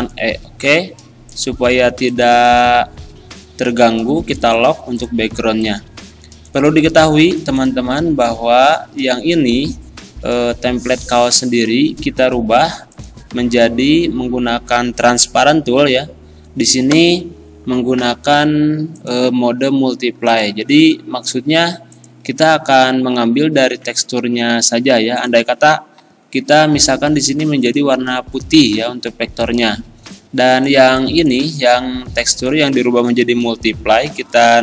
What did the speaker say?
Oke, supaya tidak terganggu kita lock untuk backgroundnya. Perlu diketahui teman-teman bahwa yang ini template kaos sendiri kita rubah menjadi menggunakan transparent tool ya. Di sini menggunakan mode multiply. Jadi maksudnya kita akan mengambil dari teksturnya saja ya. Andai kata kita misalkan di sini menjadi warna putih ya untuk vektornya, dan yang ini yang tekstur yang dirubah menjadi multiply kita